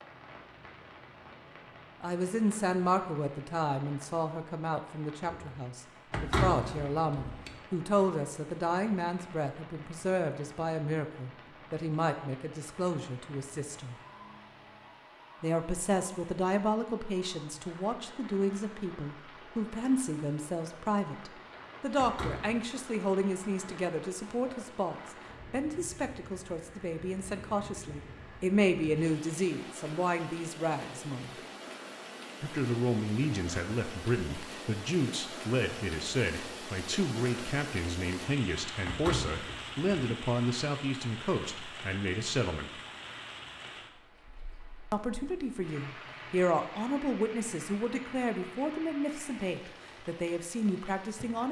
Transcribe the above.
I was in San Marco at the time and saw her come out from the chapter house with Fra Girolamo, who told us that the dying man's breath had been preserved as by a miracle, that he might make a disclosure to his sister. They are possessed with a diabolical patience to watch the doings of people who fancy themselves private. The doctor, anxiously holding his knees together to support his box, bent his spectacles towards the baby and said cautiously, "It may be a new disease, unwind these rags, monk." After the Roman legions had left Britain, the Jutes, led, it is said, by two great captains named Hengist and Horsa, landed upon the southeastern coast and made a settlement. Opportunity for you. Here are honorable witnesses who will declare before the magnificent eight that they have seen you practicing on